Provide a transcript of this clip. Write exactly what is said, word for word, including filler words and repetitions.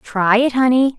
Try it, honey.